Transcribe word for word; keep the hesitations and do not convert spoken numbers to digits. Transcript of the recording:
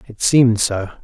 It seemed so.